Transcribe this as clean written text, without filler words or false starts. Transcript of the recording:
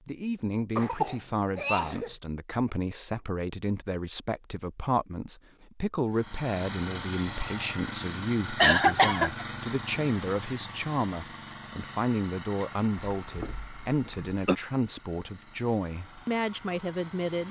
The evening being pretty far advanced, and the company separated into their respective apartments, Pickle repaired, in all the impatience of youth and desire, to the chamber of his charmer, and finding the door unbolted, entered in a transport of joy. Madge might have admitted